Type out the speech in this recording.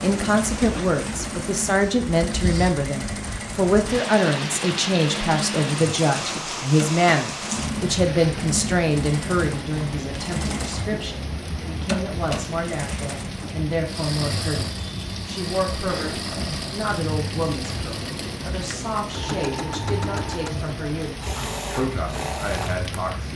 Inconsequent words, but the sergeant meant to remember them, for with their utterance a change passed over the judge, and his manner, which had been constrained and hurried during his attempted description, became at once more natural and therefore more courteous. She wore further, not an old woman's coat, but a soft shade which did not take from her youth. Prokop, I had had talks